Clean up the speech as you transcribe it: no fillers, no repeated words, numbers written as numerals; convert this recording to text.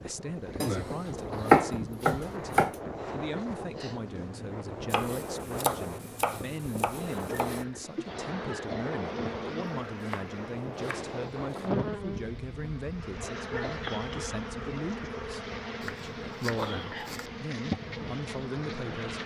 The standard had surprised at my unseasonable levity, but the only effect of my doing so was a general explosion, men and women joining in such a tempest of merriment that one might have imagined they had just heard the most wonderful joke ever invented since man acquired a sense of the ludicrous. Roll it out. Then, unfolding the papers,